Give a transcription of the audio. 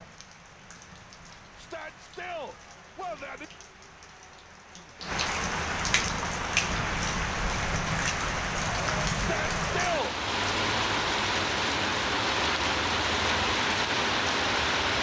Stand still! Well then... Stand still!